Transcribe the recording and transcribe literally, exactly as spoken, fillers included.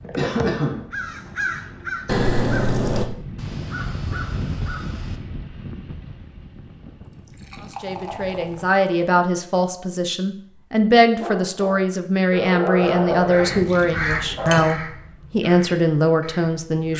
Crossjay betrayed anxiety about his false position, and begged for the stories of Mary Ambree and the others who were English. How? He answered in lower tones than usual.